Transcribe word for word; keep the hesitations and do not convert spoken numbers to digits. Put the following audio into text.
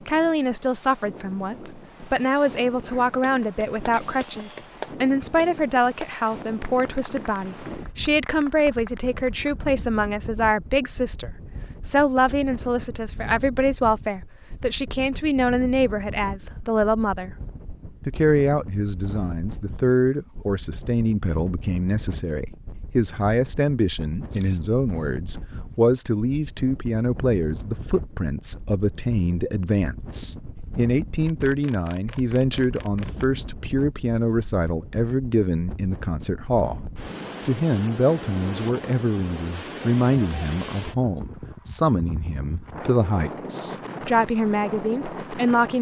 Catalina still suffered somewhat, but now was able to walk around a bit without crutches, and in spite of her delicate health and poor twisted body, she had come bravely to take her true place among us as our "big sister," so loving and solicitous for everybody's welfare that she came to be known in the neighborhood as the Little Mother. To carry out his designs, the third or sustaining pedal became necessary. His highest ambition, in his own words, was to leave to piano players the footprints of attained advance. In eighteen thirty-nine, he ventured on the first pure piano recital ever given in the concert hall. To him, bell tones were ever-ringing, reminding him of home, summoning him to the heights. Dropping her magazine and locking